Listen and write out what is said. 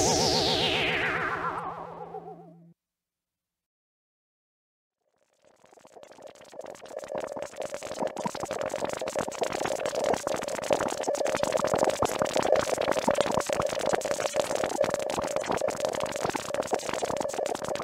(no speech)